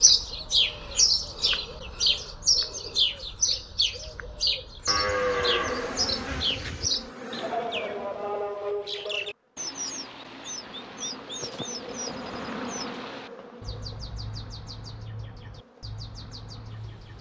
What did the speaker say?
(no speech)